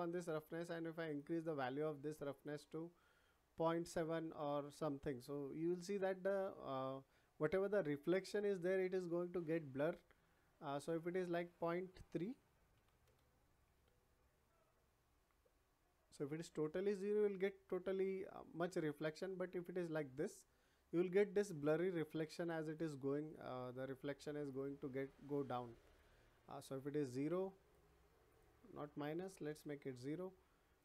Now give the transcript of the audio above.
on this roughness, and if I increase the value of this roughness to 0.7 or something, so you will see that the whatever the reflection is there, it is going to get blur. So if it is like 0.3, so if it is totally 0, you will get totally much reflection, but if it is like this, you will get this blurry reflection as it is going, the reflection is going to go down. So if it is 0, not minus, let's make it 0.